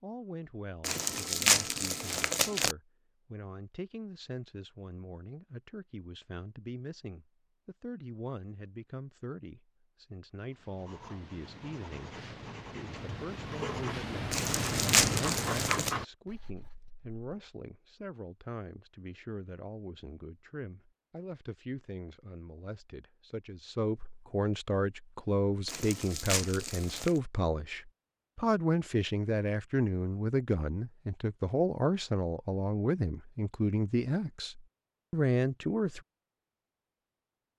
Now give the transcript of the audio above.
All went well until the last week in October, when on taking the census one morning a turkey was found to be missing. The 31 had become 30 since nightfall the previous evening. It was the first one we had met. One practiced squeaking and rustling several times to be sure that all was in good trim. I left a few things unmolested, such as soap, cornstarch, cloves, baking powder, and stove polish. Pod went fishing that afternoon with a gun and took the whole arsenal along with him, including the axe. He ran 2 or 3